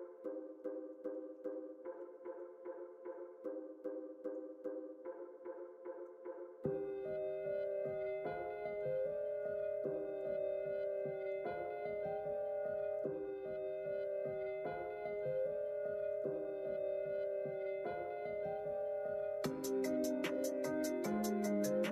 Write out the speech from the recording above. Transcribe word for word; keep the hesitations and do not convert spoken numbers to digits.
(no speech)